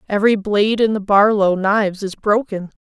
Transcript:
Every blade in the Barlow knives is broken.